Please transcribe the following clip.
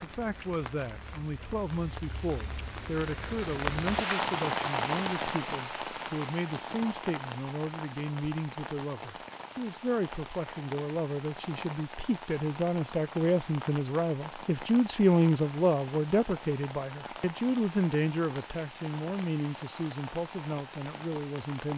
The fact was that, only 12 months before, there had occurred a lamentable seduction of one of his pupils who had made the same statement in order to gain meetings with her lover. It was very perplexing to her lover that she should be piqued at his honest acquiescence in his rival, if Jude's feelings of love were deprecated by her. Yet Jude was in danger of attaching more meaning to Sue's impulsive note than it really was intended.